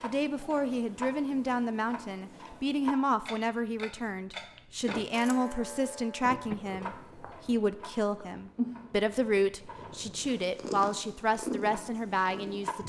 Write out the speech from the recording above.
The day before he had driven him down the mountain, beating him off whenever he returned. Should the animal persist in tracking him, he would kill him. Bit of the root, she chewed it while she thrust the rest in her bag and used the